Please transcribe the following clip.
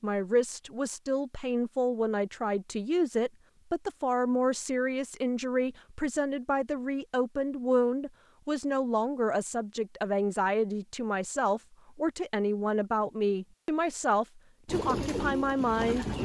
My wrist was still painful when I tried to use it, but the far more serious injury presented by the reopened wound was no longer a subject of anxiety to myself or to anyone about me. To myself, to occupy my mind,